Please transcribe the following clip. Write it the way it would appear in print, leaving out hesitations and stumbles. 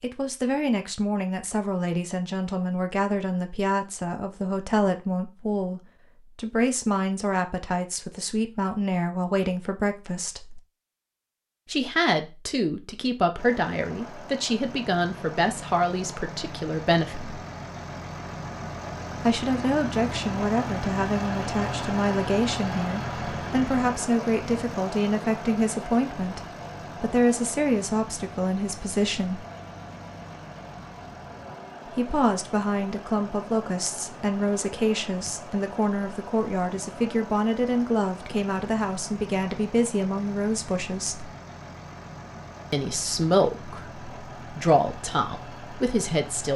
It was the very next morning that several ladies and gentlemen were gathered on the piazza of the hotel at Montepoole to brace minds or appetites with the sweet mountain air while waiting for breakfast. She had, too, to keep up her diary that she had begun for Bess Harley's particular benefit. I should have no objection whatever to having him attached to my legation here, and perhaps no great difficulty in effecting his appointment, but there is a serious obstacle in his position. He paused behind a clump of locusts and rose acacias in the corner of the courtyard as a figure bonneted and gloved came out of the house and began to be busy among the rose bushes. "Any smoke?" drawled Tom, with his head still